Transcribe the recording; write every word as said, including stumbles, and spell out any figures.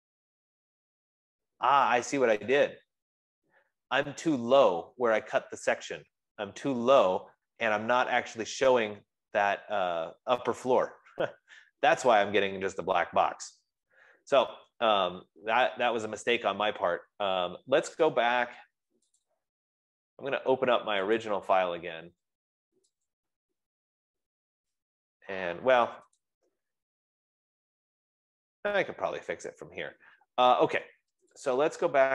Ah, I see what I did. I'm too low where I cut the section. I'm too low and I'm not actually showing that uh, upper floor. That's why I'm getting just a black box. So um, that, that was a mistake on my part. Um, let's go back. I'm going to open up my original file again. And well, I could probably fix it from here. Uh, okay, so let's go back.